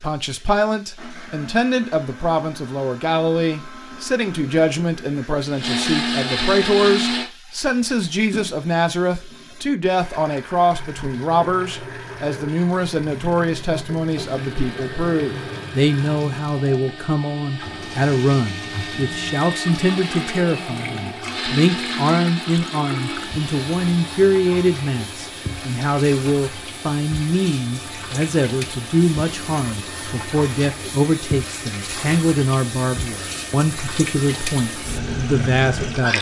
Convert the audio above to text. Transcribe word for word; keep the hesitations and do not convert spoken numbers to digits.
Pontius Pilate, intendant of the province of Lower Galilee, sitting to judgment in the presidential seat of the praetors, sentences Jesus of Nazareth to death on a cross between robbers, as the numerous and notorious testimonies of the people prove. They know how they will come on at a run, with shouts intended to terrify them, linked arm in arm into one infuriated mass, and how they will find means as ever to do much harm before death overtakes them, tangled in our barbed wire. One particular point of the vast battle